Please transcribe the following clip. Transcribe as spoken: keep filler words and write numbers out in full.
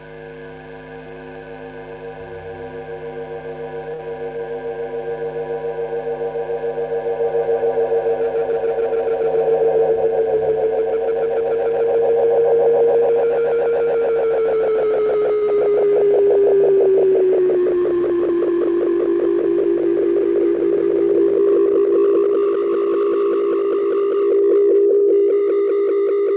(no speech)